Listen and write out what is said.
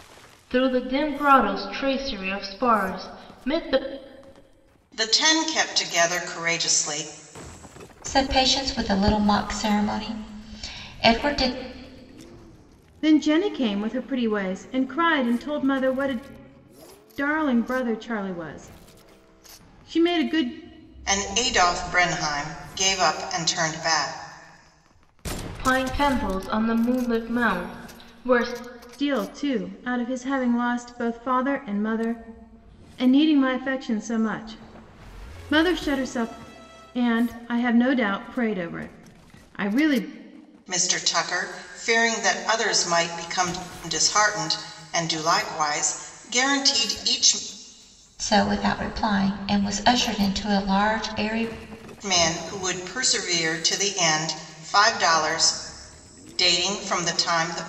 Through the dim grotto's tracery of spars, the 10 kept together courageously, said Patience with a little mock ceremony. Edward did. Then Jenny came with her pretty ways and cried and told Mother what a darling brother Charlie was. She made a good. And Adolf Brenheim gave up and turned back. Pine temples on the moonlit mount were steel too, out of his having lost both father and mother, and needing my affection so much. Mother shut herself, and, I have no doubt, prayed over it. I really... Mr. Tucker, fearing that others might become disheartened and do likewise, guaranteed each... So, without replying, and was ushered into a large, airy... man who would persevere to the end, $5, dating from the time the